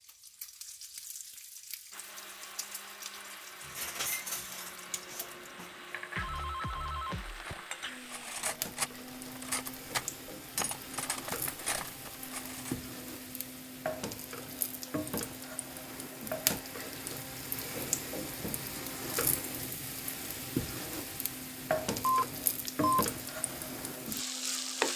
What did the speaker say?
(no speech)